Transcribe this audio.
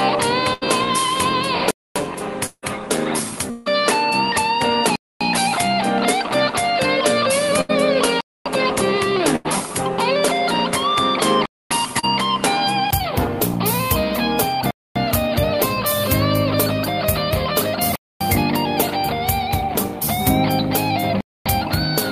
(no speech)